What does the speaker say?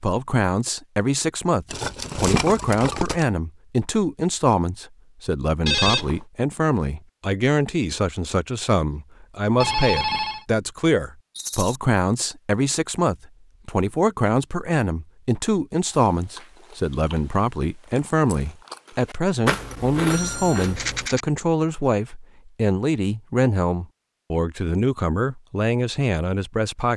12 crowns every 6 months, 24 crowns per annum, in 2 installments, said Levin promptly and firmly. I guarantee such and such a sum. I must pay it. That's clear. 12 crowns every 6 months, 24 crowns per annum, in 2 installments, said Levin promptly and firmly. At present, only Mrs. Homan, the controller's wife, and Lady Rehnhjelm. Borg to the newcomer, laying his hand on his breast pocket.